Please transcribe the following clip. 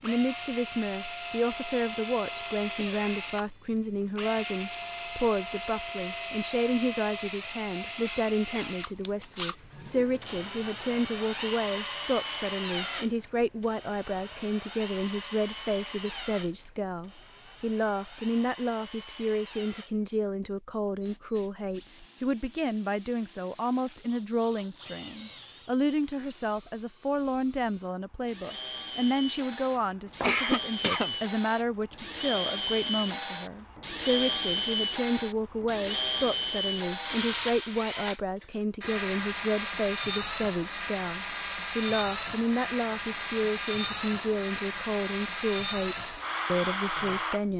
In the midst of this mirth the officer of the watch, glancing round the fast crimsoning horizon, paused abruptly, and shading his eyes with his hand, looked out intently to the westward. Sir Richard, who had turned to walk away, stopped suddenly, and his great white eyebrows came together in his red face with a savage scowl. He laughed, and in that laugh his fury seemed to congeal into a cold and cruel hate. He would begin by doing so almost in a drolling strain, alluding to herself as a forlorn damsel in a play-book, and then she would go on to speak of his interests as a matter which was still of great moment to her. Sir Richard, who had turned to walk away, stopped suddenly, and his great white eyebrows came together in his red face with a savage scowl. He laughed, and in that laugh his fury seemed to congeal into a cold and cruel hate. Of the 3 Spaniards.